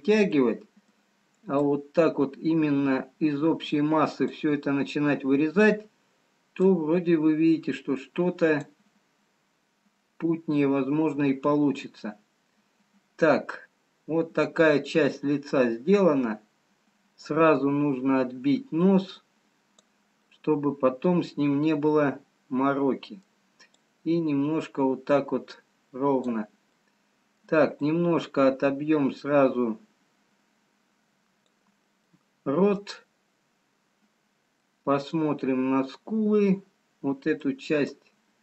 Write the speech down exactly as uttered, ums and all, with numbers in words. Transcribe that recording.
втягивать, а вот так вот именно из общей массы все это начинать вырезать, то вроде вы видите, что что-то путнее, возможно, и получится. Так, вот такая часть лица сделана. Сразу нужно отбить нос, чтобы потом с ним не было мороки. И немножко вот так вот ровно. Так, немножко отобьем сразу рот. Посмотрим на скулы. Вот эту часть